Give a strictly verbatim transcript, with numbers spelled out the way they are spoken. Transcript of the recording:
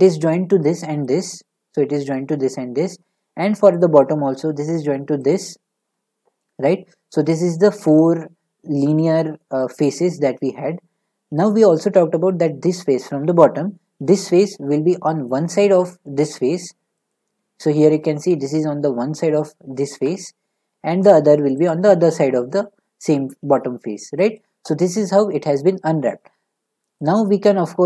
it is joined to this and this, so it is joined to this and this, and for the bottom also this is joined to this, right? So this is the four linear uh, faces that we had. Now we also talked about that this face from the bottom, this face will be on one side of this face. So here you can see this is on the one side of this face and the other will be on the other side of the same bottom face, right? So this is how it has been unwrapped. Now we can of course